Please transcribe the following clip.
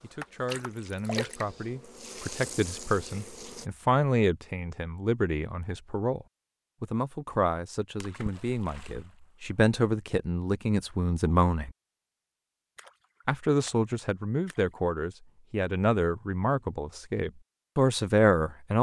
He took charge of his enemy's property, protected his person, and finally obtained him liberty on his parole. With a muffled cry, such as a human being might give, she bent over the kitten, licking its wounds and moaning. After the soldiers had removed their quarters, he had another remarkable escape. Source of error, and